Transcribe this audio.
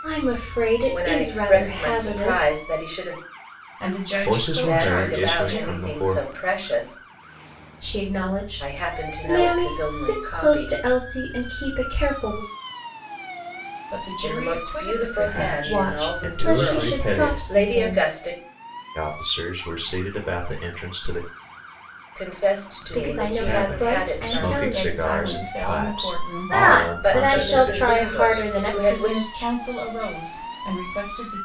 I'm afraid it is rather hazardous. When I expressed my surprise that he should have voices from her issuing from the floor. So precious, she acknowledged. I happen to know Mammy, it's his only sit copy. Close to Elsie and keep it careful. But the most beautiful hand in all the world. Lady Augusta. The officers were seated about the entrance to the confessed to because me I know that blood and smoking cigars and pipes. But I shall try harder than ever. Counsel arose and requested the